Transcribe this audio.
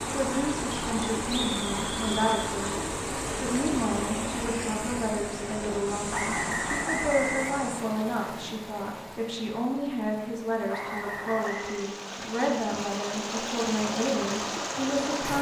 She thought, if she only had his letters to look forward to, read that letter, and told my baby, he was